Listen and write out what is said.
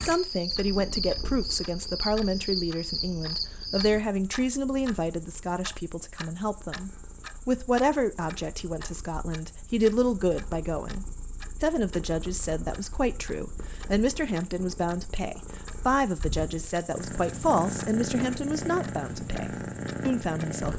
Some think that he went to get proofs against the parliamentary leaders in England of their having treasonably invited the Scottish people to come and help them. With whatever object he went to Scotland, he did little good by going. 7 of the judges said that was quite true, and Mr. Hampden was bound to pay. 5 of the judges said that was quite false, and Mr. Hampden was not bound to pay. He soon found himself